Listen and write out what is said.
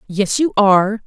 Yes, you are.